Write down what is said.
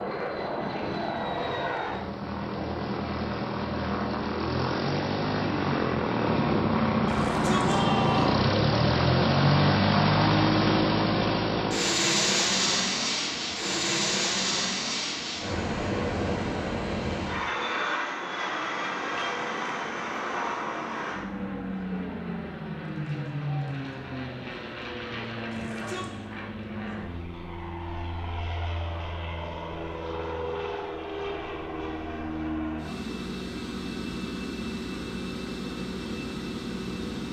(no speech)